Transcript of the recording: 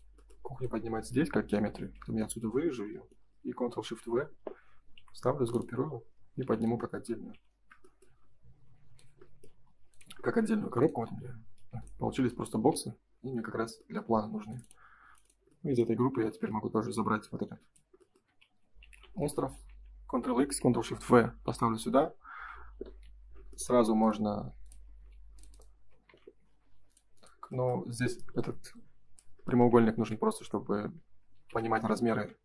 Кухня поднимается здесь, как геометрия. Я отсюда вырежу ее и Ctrl-Shift-V ставлю, сгруппирую и подниму как отдельную. Как отдельную коробку. Вот мне получились просто боксы, и мне как раз для плана нужны. Из этой группы я теперь могу тоже забрать вот этот остров. Ctrl-X, Ctrl-Shift-V поставлю сюда. Сразу можно... Но здесь этот прямоугольник нужен просто, чтобы понимать размеры